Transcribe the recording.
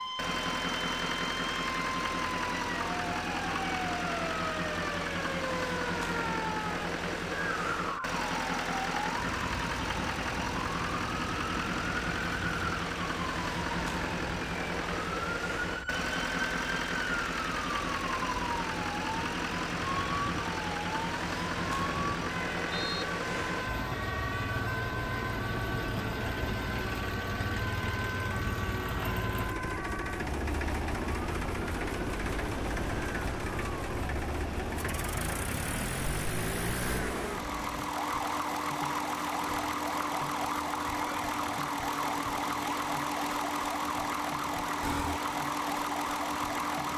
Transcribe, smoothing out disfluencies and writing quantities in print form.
(no speech)